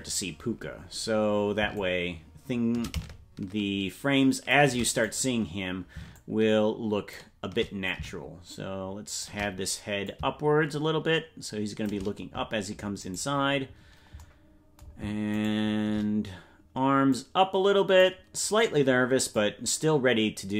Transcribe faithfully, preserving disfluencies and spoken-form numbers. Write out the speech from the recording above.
to see Puka. So that way, thing, the frames as you start seeing him will look a bit natural. So let's have this head upwards a little bit. So he's going to be looking up as he comes inside. And arms up a little bit, slightly nervous, but still ready to do